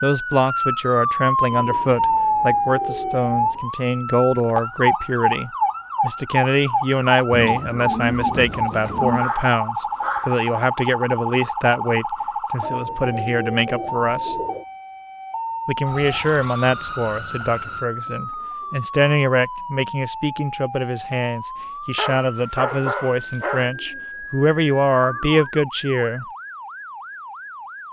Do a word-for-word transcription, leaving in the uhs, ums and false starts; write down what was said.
Those blocks which you are trampling underfoot, like worthless stones, contain gold ore of great purity. Mister Kennedy, you and I weigh, unless I am mistaken, about four hundred pounds, so that you will have to get rid of at least that weight, since it was put in here to make up for us." "We can reassure him on that score," said Doctor Ferguson, and standing erect, making a speaking trumpet of his hands, he shouted at the top of his voice in French, "Whoever you are, be of good cheer.